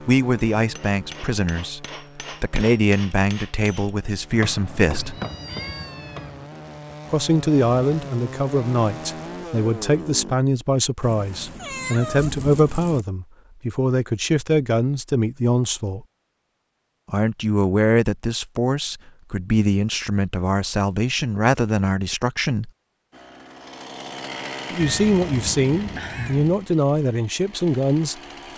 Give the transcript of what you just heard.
We were the Ice Bank's prisoners. The Canadian banged a table with his fearsome fist. Crossing to the island under cover of night, they would take the Spaniards by surprise and attempt to overpower them before they could shift their guns to meet the onslaught. Aren't you aware that this force could be the instrument of our salvation rather than our destruction? You've seen what you've seen, and you'll not deny that in ships and guns,